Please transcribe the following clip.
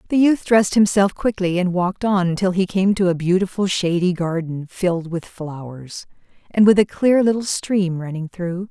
The youth dressed himself quickly and walked on until he came to a beautiful shady garden filled with flowers, and with a clear little stream running through.